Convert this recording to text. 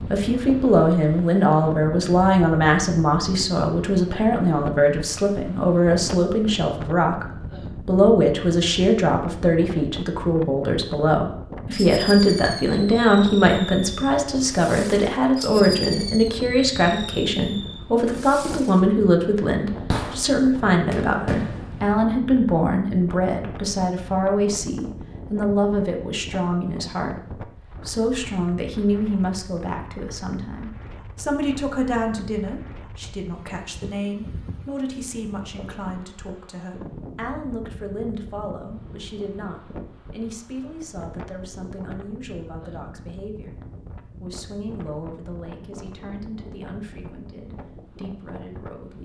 A few feet below him, Lynn Oliver was lying on a mass of mossy soil which was apparently on the verge of slipping over a sloping shelf of rock, below which was a sheer drop of 30 feet to the cruel boulders below. If he had hunted that feeling down, he might have been surprised to discover that it had its origin in a curious gratification over the thought that the woman who lived with Lynn had a certain refinement about her. Alan had been born and bred beside a faraway sea, and the love of it was strong in his heart. So strong that he knew he must go back to it sometime. Somebody took her down to dinner. She did not catch the name, nor did he seem much inclined to talk to her. Alan looked for Lynn to follow, but she did not, and he speedily saw that there was something unusual about the dog's behavior. It was swinging low over the lake as he turned into the unfrequented, deep-rutted road